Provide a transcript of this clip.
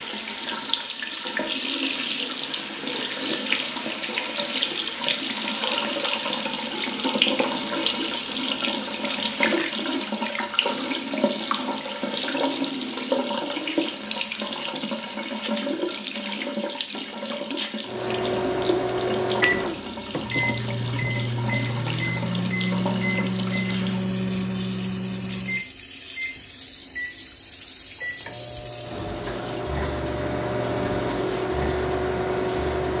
(no speech)